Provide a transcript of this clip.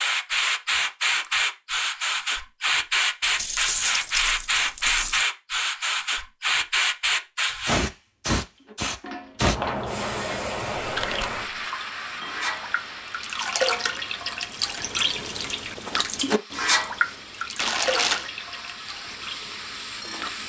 (no speech)